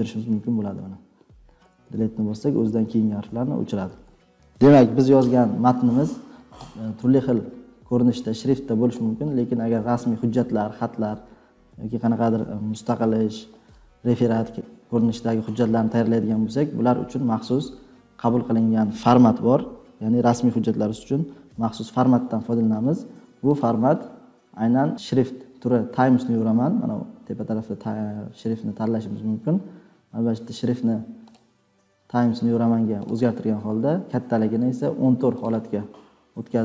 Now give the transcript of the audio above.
berishimiz mumkin bo'ladi mana. Deletni bossak, o'zidan keyingi harflarni o'chiradi. Demak, biz yozgan matnimiz turli xil ko'rinishda, shriftda bo'lishi mumkin, lekin agar rasmiy hujjatlar, xatlar yoki qanaqadir mustaqil ish, referat ko'rinishdagi hujjatlarni tayyorlaydigan bo'lsak, bular uchun maxsus qabul qilingan format bor. Ya'ni rasmiy hujjatlar uchun maxsus formatdan foydalanamiz. Bu format aynan shrift turi Times ni yo'raman. Mana tepa tarafda shriftni tanlashimiz mumkin. Albatta shriftni Times ni yo'ramanga o'zgartirgan holda kattaligini esa 14 holatga o'tkazib